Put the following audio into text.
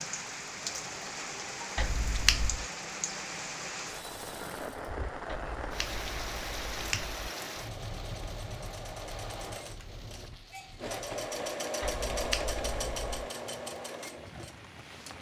(no speech)